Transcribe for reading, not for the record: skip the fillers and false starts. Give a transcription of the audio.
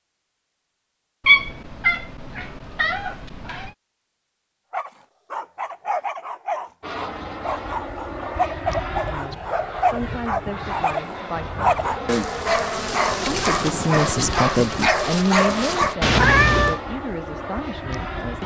Sometimes they're surprised by pets. This scene is spotted, and he made no attempt to show that either his astonishment was